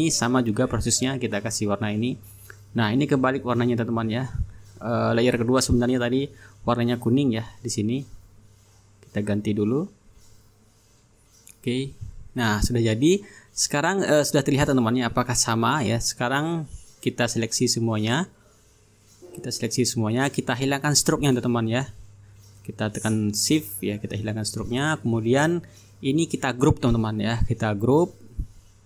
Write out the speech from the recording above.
sama juga prosesnya, kita kasih warna ini. Nah, ini kebalik warnanya teman-teman ya. Layer kedua sebenarnya tadi warnanya kuning ya, di sini kita ganti dulu. Oke. Nah, sudah jadi. Sekarang sudah terlihat teman-teman ya, apakah sama ya. Sekarang kita seleksi semuanya. Kita hilangkan stroke-nya teman-teman ya. Kita tekan shift ya, kita hilangkan stroke-nya. Kemudian ini kita group teman-teman ya. Kita group.